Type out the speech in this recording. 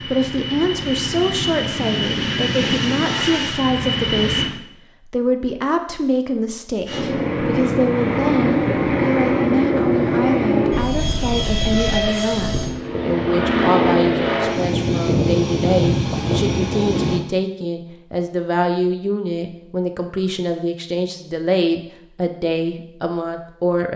But if the ants were so short sighted that they could not see the sides of the basin, they would be apt to make a mistake, because they would then be like men on an island out of sight of any other land, in which all values are expressed from day to day and should continue to be taken as the value unit when the completion of the exchange is delayed a day, a month, or